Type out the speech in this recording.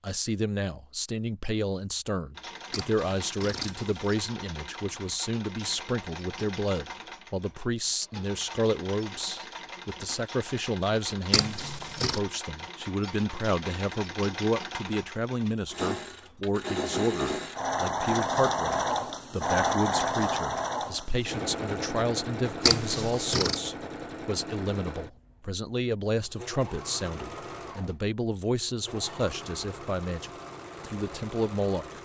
I see them now, standing pale and stern, with their eyes directed to the brazen image which was soon to be sprinkled with their blood, while the priests in their scarlet robes, with the sacrificial knives in hand, approached them. She would have been proud to have her boy grow up to be a traveling minister or exhorter, like Peter Cartwright, the backwoods preacher. His patience under trials and difficulties of all sorts was illimitable. Presently a blast of trumpets sounded, and the babel of voices was hushed as if by magic. Through the temple of Moloch